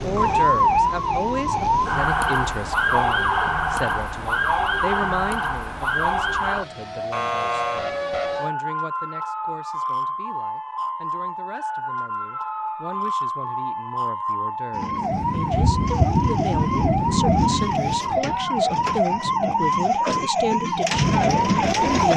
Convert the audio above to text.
Hors d'oeuvres have always a pathetic interest for me, said Reginald. They remind me of one's childhood that one goes through, wondering what the next course is going to be like, and during the rest of the menu, one wishes one had eaten more of the hors d'oeuvres. Pages are only available in certain centers collections of films equivalent to the standard dictionary and the